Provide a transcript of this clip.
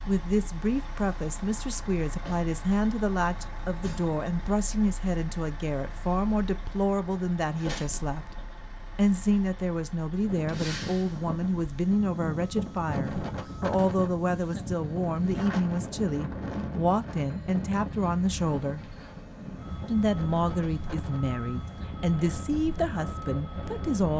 With this brief preface, Mr. Squeers applied his hand to the latch of the door, and thrusting his head into a garret far more deplorable than that he had just left, and seeing that there was nobody there but an old woman who was bending over a wretched fire, for although the weather was still warm, the evening was chilly, walked in and tapped her on the shoulder. "That Marguerite is married, and deceived the husband, that is all.